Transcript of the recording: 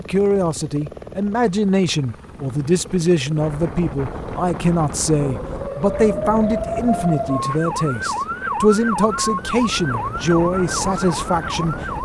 curiosity, imagination, or the disposition of the people, I cannot say, but they found it infinitely to their taste. 'Twas intoxication, joy, satisfaction,